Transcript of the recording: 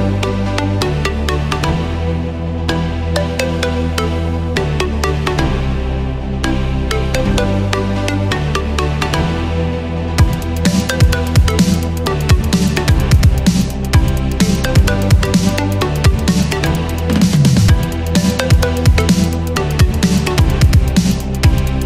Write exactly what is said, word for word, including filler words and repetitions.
(no speech)